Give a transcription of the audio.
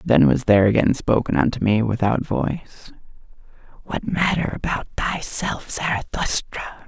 Then was there again spoken unto me without voice, What matter about thyself, Zarathustra?